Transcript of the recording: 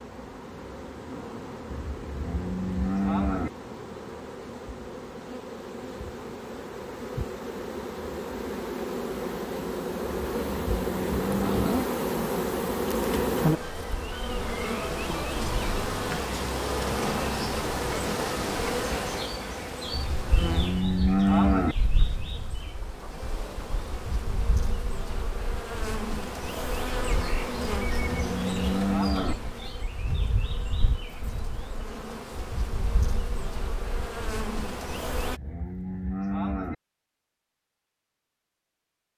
(no speech)